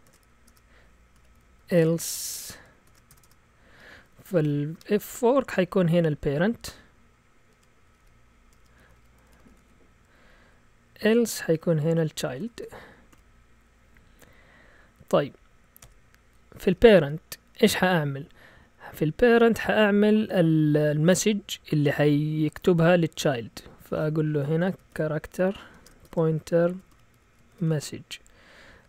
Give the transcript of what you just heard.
else فالإف فورك حيكون هنا البيرنت else حيكون هنا التشايلد. طيب في البيرنت ايش حأعمل؟ في البيرنت حأعمل المسج اللي حيكتبها للتشايلد، فأقول له هنا character pointer message.